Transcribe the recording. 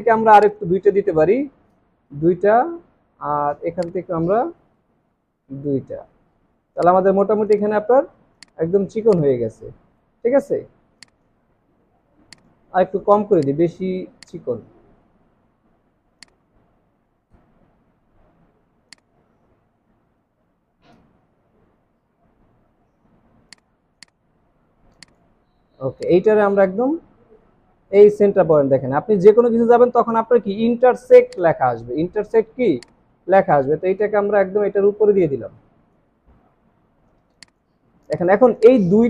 থেকে আমরা আরেকটু 2টা দিতে পারি, 2টা, আর এখান থেকে আমরা 2টা। তাহলে আমাদের মোটামুটি এখানে আপনার একদম চিকন হয়ে গেছে। ঠিক আছে, আর একটু কম করে দিই, বেশি চিকন। ওকে, এইটারে আমরা একদম এই সেন্টার পয়েন্ট দেখেন, আপনি যে কোনো কিছু যাবেন তখন আপনার কি ইন্টারসেক্ট লেখা আসবে, ইন্টারসেক্ট কি লেখা আসবে। তো এইটাকে আমরা একদম এটার উপরে দিয়ে দিলাম। এখন এই